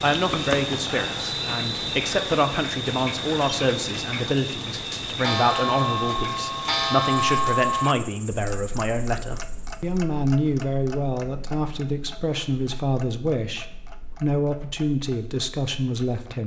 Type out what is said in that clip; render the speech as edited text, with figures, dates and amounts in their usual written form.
I am not in very good spirits, and, except that our country demands all our services and abilities to bring about an honourable peace, nothing should prevent my being the bearer of my own letter." The young man knew very well that after the expression of his father's wish, no opportunity of discussion was left him.